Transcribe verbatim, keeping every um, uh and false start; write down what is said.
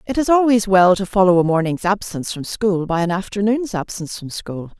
It is always well to follow a morning's absence from school by an afternoon's absence from school.